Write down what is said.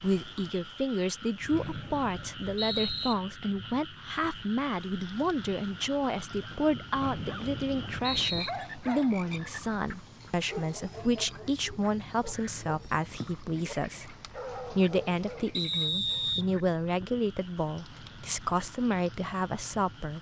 With eager fingers, they drew apart the leather thongs and went half mad with wonder and joy as they poured out the glittering treasure in the morning sun, refreshments of which each one helps himself as he pleases. Near the end of the evening, in a well-regulated ball, it is customary to have a supper